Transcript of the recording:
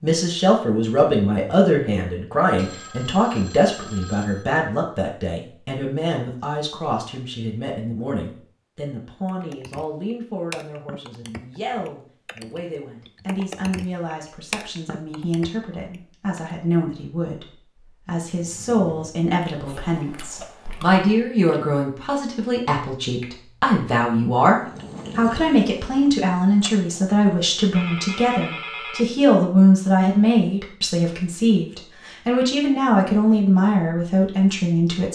Mrs. Shelfer was rubbing my other hand and crying and talking desperately about her bad luck that day and a man with eyes crossed whom she had met in the morning. Then the Pawnees all leaned forward on their horses and yelled, and away they went. And these unrealized perceptions of me he interpreted, as I had known that he would, as his soul's inevitable penance. My dear, you are growing positively apple-cheeked. I vow you are. How could I make it plain to Alan and Teresa that I wished to bring them together, to heal the wounds that I had made, which they have conceived, and which even now I could only admire without entering into its